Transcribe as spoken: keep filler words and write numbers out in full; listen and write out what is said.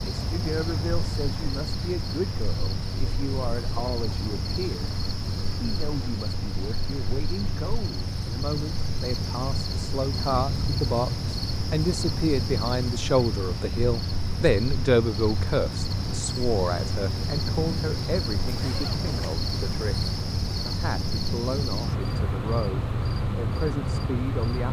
Mister D'Urberville says you must be a good girl if you are at all as you appear. He knows you must be worth your weight in gold. In a moment they had passed the slow cart with the box and disappeared behind the shoulder of the hill. Then D'Urberville cursed, swore at her, and called her everything he could think of for the trick. The hat had blown off into the road. Their present speed on the